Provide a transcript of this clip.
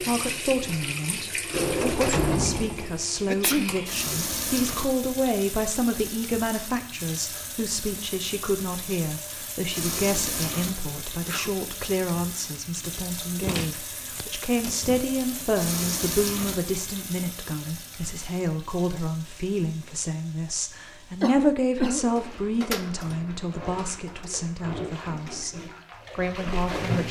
Margaret thought a moment, and watching the speaker's slow conviction, he was called away by some of the eager manufacturers whose speeches she could not hear, though she would guess at their import by the short, clear answers Mr. Thornton gave, which came steady and firm as the boom of a distant minute-gun. Mrs. Hale called her unfeeling for saying this, and never gave herself breathing time till the basket was sent out of the house. Graham went off and